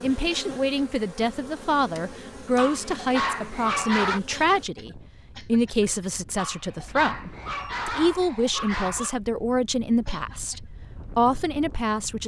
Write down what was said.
impatient waiting for the death of the father grows to heights approximating tragedy in the case of a successor to the throne. Evil wish impulses have their origin in the past, often in a past which